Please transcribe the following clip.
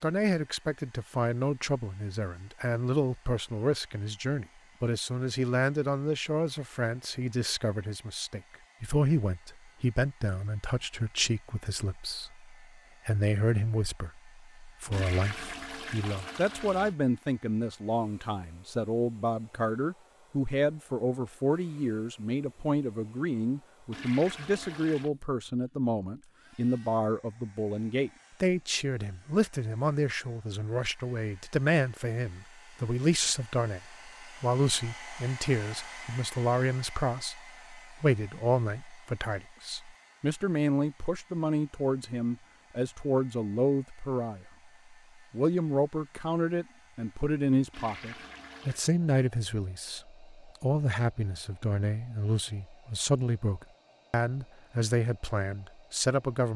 Darnay had expected to find no trouble in his errand, and little personal risk in his journey, but as soon as he landed on the shores of France, he discovered his mistake. Before he went, he bent down and touched her cheek with his lips, and they heard him whisper, "For a life he loved." "That's what I've been thinking this long time," said old Bob Carter, who had for over 40 years made a point of agreeing with the most disagreeable person at the moment in the bar of the Bull and Gate. They cheered him, lifted him on their shoulders, and rushed away to demand for him the release of Darnay, while Lucy, in tears, with Mr. Lorry and Miss Pross, waited all night for tidings. Mr. Manley pushed the money towards him as towards a loathed pariah. William Roper counted it and put it in his pocket. That same night of his release, all the happiness of Darnay and Lucy was suddenly broken, and, as they had planned, set up a government